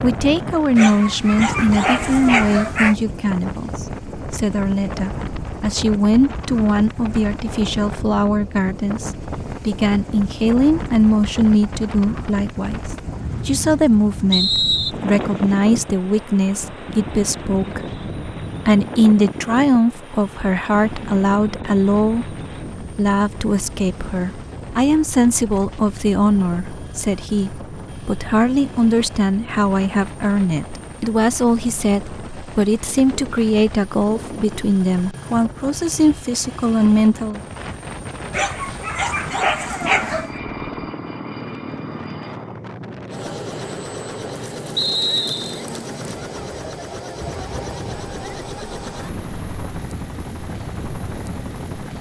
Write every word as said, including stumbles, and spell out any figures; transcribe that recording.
We take our nourishment in a different way from you cannibals, said Arletta, as she went to one of the artificial flower gardens, began inhaling and motioned me to do likewise. You saw the movement, recognized the weakness it bespoke, and in the triumph of her heart allowed a low laugh to escape her. I am sensible of the honor, said he, but hardly understand how I have earned it. It was all he said, but it seemed to create a gulf between them. While processing physical and mental